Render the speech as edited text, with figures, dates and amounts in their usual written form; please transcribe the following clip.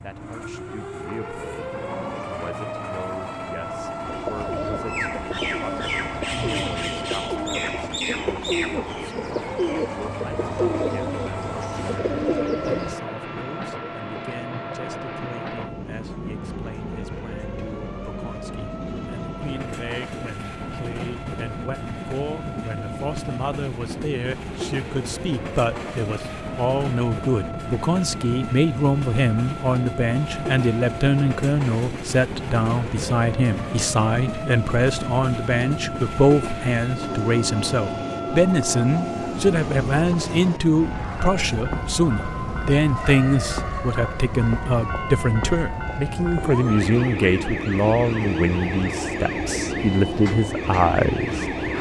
That Archduke Leopold, was it no, yes, or was it and began gesticulating as he explained his plan to Bolkonsky. And the queen begged and played and wept, for when the foster mother was there, she could speak, but it was all no good. Bolkonsky made room for him on the bench, and the lieutenant colonel sat down beside him. He sighed and pressed on the bench with both hands to raise himself. Bennigsen should have advanced into Prussia sooner. Then things would have taken a different turn. Making for the museum gate with long, windy steps, he lifted his eyes